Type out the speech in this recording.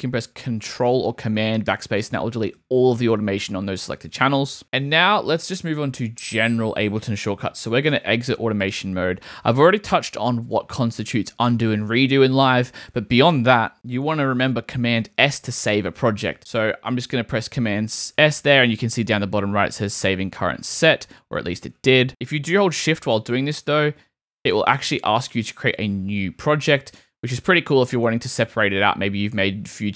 can press Control or Command backspace, and that will delete all of the automation on those selected channels. And now let's just move on to general Ableton shortcuts. So we're going to exit automation mode. I've already touched on what constitutes undo and redo in Live, but beyond that, you want to remember Command S to save a project. So I'm just going to press Command S there, and you can see down the bottom right, it says saving current set, or at least it did. If you do hold Shift while doing this though, it will actually ask you to create a new project, which is pretty cool if you're wanting to separate it out. Maybe you've made a few